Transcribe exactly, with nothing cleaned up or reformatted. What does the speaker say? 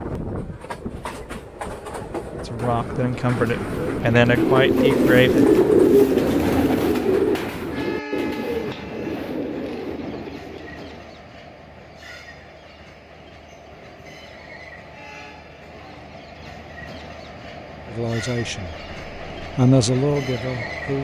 It's a rock that encumbered it, and then a quite deep grave. Civilization. And there's a lawgiver who